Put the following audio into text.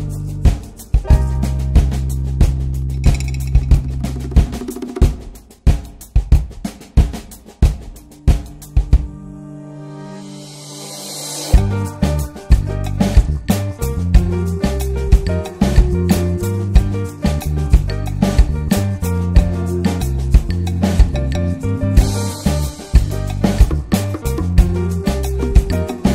(no speech)